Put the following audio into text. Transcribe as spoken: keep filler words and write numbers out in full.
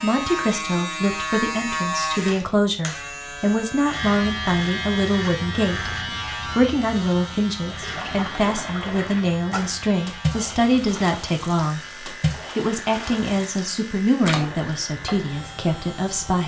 Monte Cristo looked for the entrance to the enclosure and was not long in finding a little wooden gate, working on little hinges and fastened with a nail and string. The study does not take long. It was acting as a supernumerary that was so tedious, kept it of spy